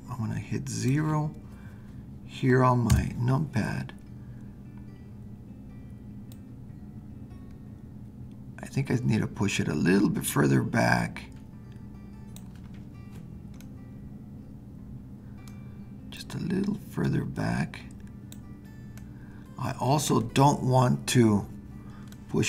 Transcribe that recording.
I'm going to hit 0 here on my numpad. I think I need to push it a little bit further back. Just a little further back. I also don't want to